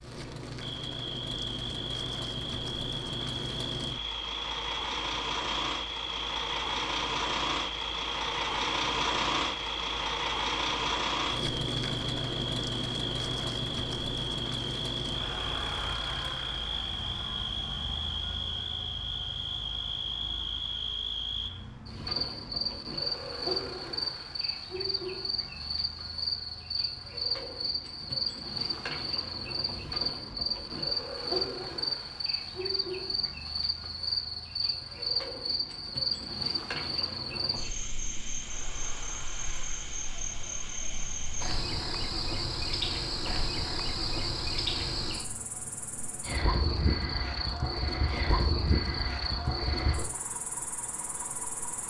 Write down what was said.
(no speech)